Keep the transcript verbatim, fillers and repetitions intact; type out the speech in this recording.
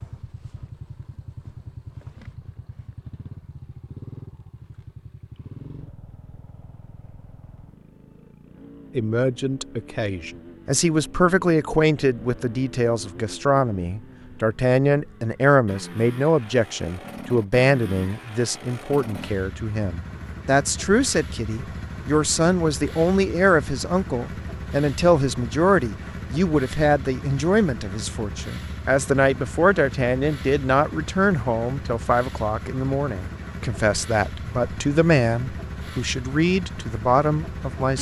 Emergent occasion. As he was perfectly acquainted with the details of gastronomy, D'Artagnan and Aramis made no objection to abandoning this important care to him. "That's true," said Kitty. "Your son was the only heir of his uncle, and until his majority, you would have had the enjoyment of his fortune." As the night before, D'Artagnan did not return home till five o'clock in the morning. Confess that, but to the man who should read to the bottom of my